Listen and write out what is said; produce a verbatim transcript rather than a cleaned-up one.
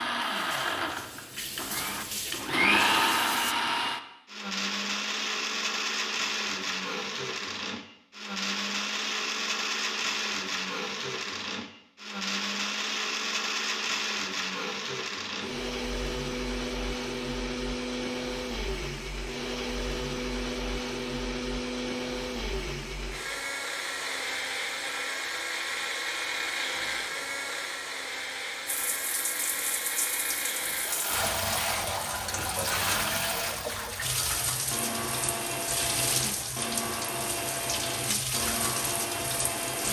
(no speech)